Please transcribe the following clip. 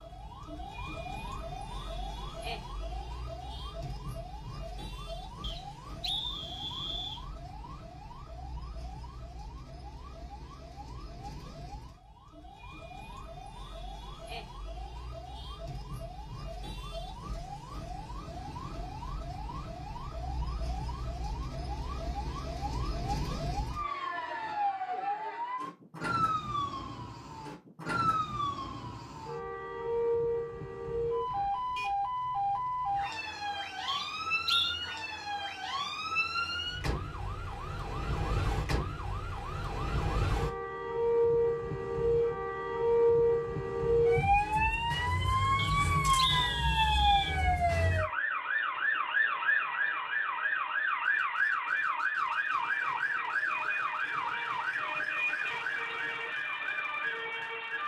(no speech)